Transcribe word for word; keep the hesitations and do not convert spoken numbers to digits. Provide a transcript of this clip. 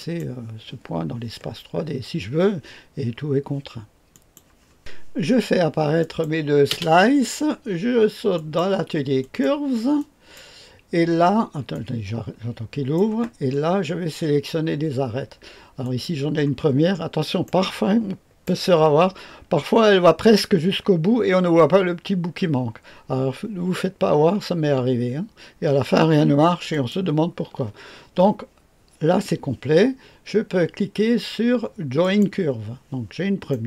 c'est euh, ce point dans l'espace trois D si je veux, et tout est contraint. Je fais apparaître mes deux slices, je saute dans l'atelier Curves, et là, attendez, j'attends qu'il ouvre, et là je vais sélectionner des arêtes. Alors ici j'en ai une première, attention, parfois, on peut se avoir, parfois elle va presque jusqu'au bout et on ne voit pas le petit bout qui manque. Alors ne vous faites pas avoir, ça m'est arrivé, hein. Et à la fin rien ne marche et on se demande pourquoi. Donc là c'est complet, je peux cliquer sur Join Curve, donc j'ai une première.